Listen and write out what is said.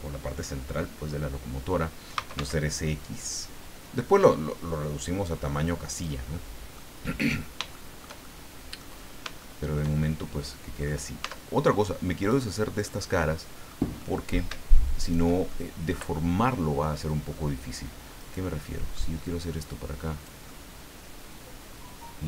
la parte central pues de la locomotora, nuestro RCX. Después lo reducimos a tamaño casilla, ¿no? Pero de momento pues que quede así. Otra cosa, me quiero deshacer de estas caras porque si no deformarlo va a ser un poco difícil. ¿A qué me refiero? Si yo quiero hacer esto para acá